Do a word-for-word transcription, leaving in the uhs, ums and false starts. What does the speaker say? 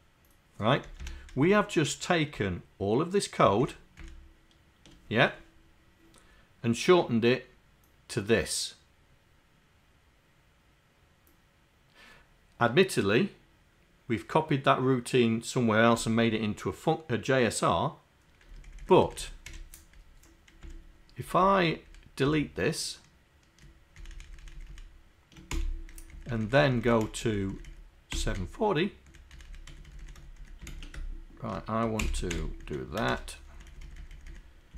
right? We have just taken all of this code, yeah, and shortened it to this. Admittedly, we've copied that routine somewhere else and made it into a, fun a J S R, but if I delete this and then go to seven forty, right, I want to do that.